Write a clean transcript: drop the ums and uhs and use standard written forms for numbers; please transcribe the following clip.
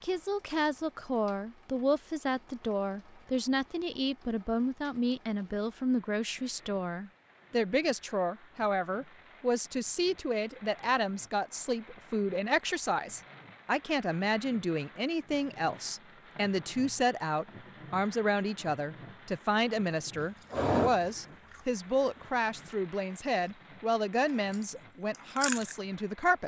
Kizzle kazzle core, the wolf is at the door. There's nothing to eat but a bone without meat and a bill from the grocery store. Their biggest chore, however, was to see to it that Adams got sleep, food, and exercise. I can't imagine doing anything else. And the two set out, arms around each other, to find a minister. His bullet crashed through Blaine's head, while the gunmen's went harmlessly into the carpet.